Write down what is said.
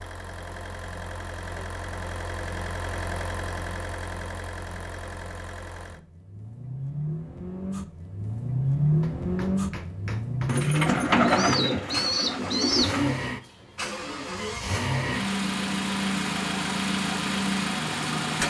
(no speech)